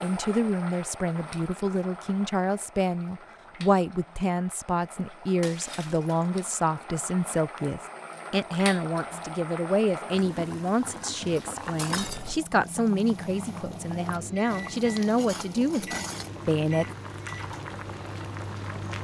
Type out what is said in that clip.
Into the room there sprang a beautiful little King Charles spaniel, white with tan spots and ears of the longest, softest, and silkiest. Aunt Hannah wants to give it away if anybody wants it, she explained. She's got so many crazy quilts in the house now, she doesn't know what to do with them. Bayonet